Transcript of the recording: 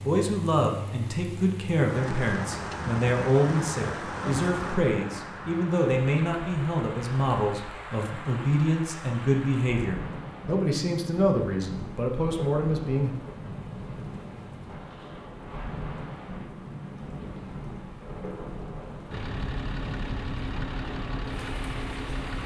Boys who love and take good care of their parents when they are old and sick deserve praise, even though they may not be held up as models of obedience and good behavior. Nobody seems to know the reason, but a post-mortem is being...